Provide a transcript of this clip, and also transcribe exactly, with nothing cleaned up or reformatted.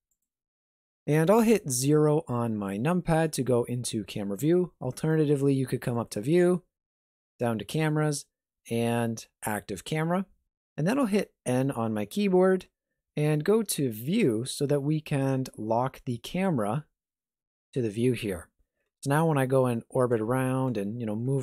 And I'll hit zero on my numpad to go into camera view. Alternatively, you could come up to view, down to cameras, and active camera. And then I'll hit N on my keyboard and go to view so that we can lock the camera to the view here. So now when I go and orbit around and, you know, move